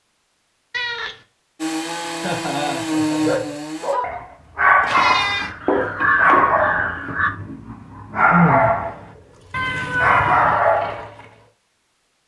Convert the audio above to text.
(no speech)